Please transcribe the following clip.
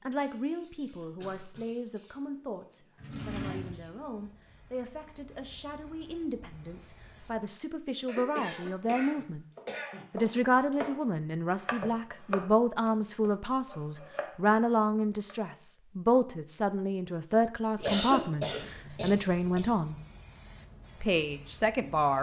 And like real people who are slaves of common thoughts that are not even their own, they affected a shadowy independence by the superficial variety of their movement. The disregarded little woman in rusty black, with both arms full of parcels, ran along in distress, bolted suddenly into a third-class compartment, and the train went on. Page, second bar.